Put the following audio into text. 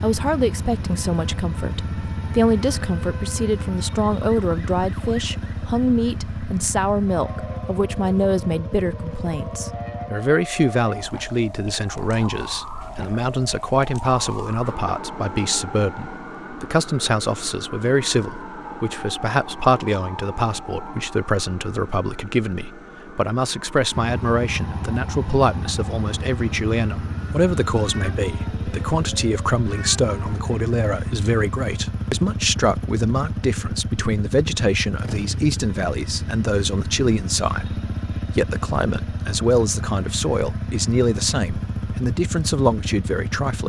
I was hardly expecting so much comfort. The only discomfort proceeded from the strong odor of dried fish, hung meat, and sour milk, of which my nose made bitter complaints. There are very few valleys which lead to the Central Ranges, and the mountains are quite impassable in other parts by beasts of burden. The customs house officers were very civil, which was perhaps partly owing to the passport which the President of the Republic had given me, but I must express my admiration at the natural politeness of almost every Chileno. Whatever the cause may be, the quantity of crumbling stone on the Cordillera is very great. I was much struck with a marked difference between the vegetation of these eastern valleys and those on the Chilean side. Yet the climate, as well as the kind of soil, is nearly the same, and the difference of longitude very trifling.